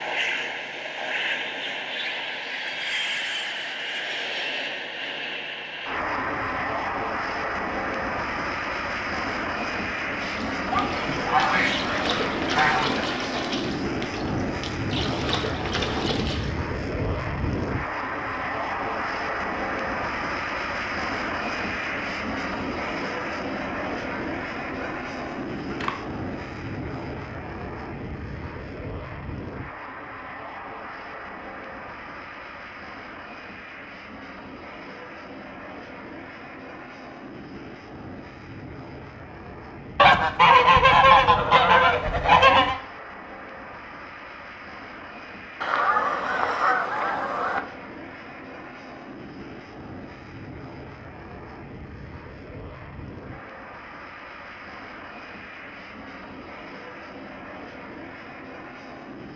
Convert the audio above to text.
(no speech)